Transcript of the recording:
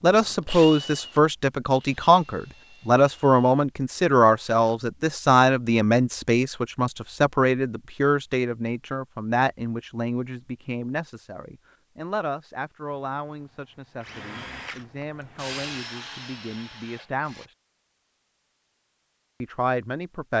Let us suppose this first difficulty conquered. Let us for a moment consider ourselves at this side of the immense space which must have separated the pure state of nature from that in which languages became necessary, and let us, after allowing such necessity, examine how languages could begin to be established. We tried many professions